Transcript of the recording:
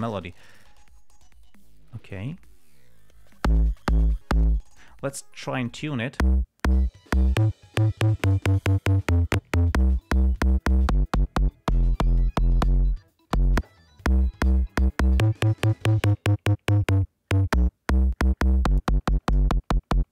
melody. Okay. Let's try and tune it.